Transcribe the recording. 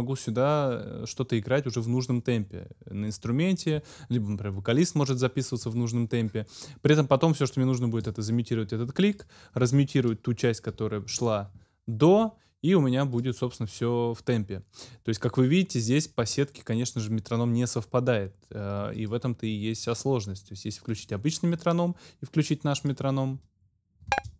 могу сюда что-то играть уже в нужном темпе на инструменте, либо, например, вокалист может записываться в нужном темпе. При этом потом все, что мне нужно будет, это замьютировать этот клик, размьютировать ту часть, которая шла до, и у меня будет, собственно, все в темпе. То есть, как вы видите, здесь по сетке, конечно же, метроном не совпадает. И в этом-то и есть вся сложность. То есть, если включить обычный метроном и включить наш метроном,